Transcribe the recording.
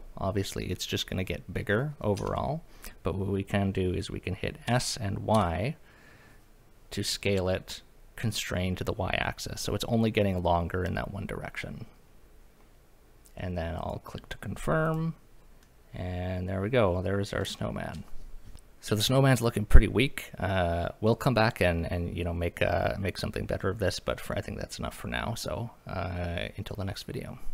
obviously it's just going to get bigger overall, but what we can do is we can hit S and Y to scale it constrained to the y-axis. So it's only getting longer in that one direction. And then I'll click to confirm, and there we go. There's our snowman. So the snowman's looking pretty weak. We'll come back and you know, make something better of this, but I think that's enough for now. So until the next video.